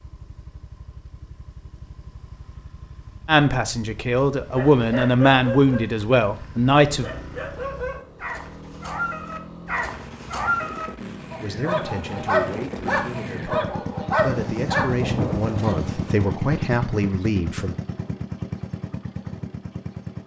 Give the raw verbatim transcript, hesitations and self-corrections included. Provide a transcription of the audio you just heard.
one passenger killed, a woman and a man wounded as well. A night of It was their intention to await the return of their car, but at the expiration of one month, they were quite happily relieved from